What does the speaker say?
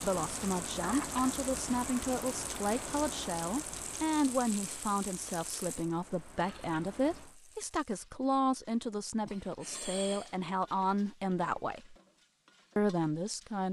Belostoma jumped onto the snapping turtle's clay-colored shell, and when he found himself slipping off the back end of it, he stuck his claws into the snapping turtle's tail and held on in that way. Better than this kind